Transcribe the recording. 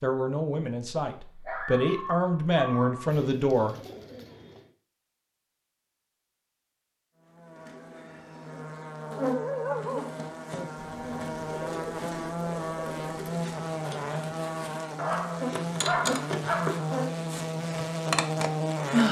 There were no women in sight, but 8 armed men were in front of the door.